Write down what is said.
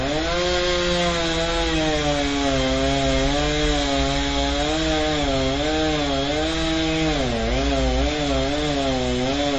(no speech)